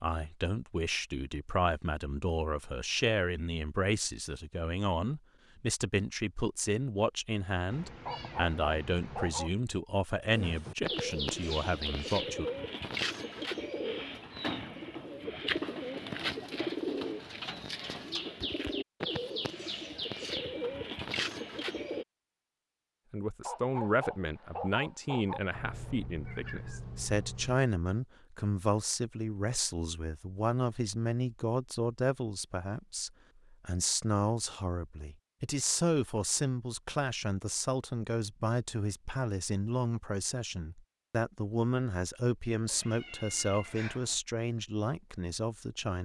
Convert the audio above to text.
I don't wish to deprive Madame Dor of her share in the embraces that are going on," Mr. Bintrey puts in, watch in hand, "and I don't presume to offer any objection to your having got your..." And with a stone revetment of 19.5 feet in thickness. Said Chinaman convulsively wrestles with one of his many gods or devils, perhaps, and snarls horribly. It is so, for cymbals clash and the Sultan goes by to his palace in long procession, that the woman has opium smoked herself into a strange likeness of the Chinaman.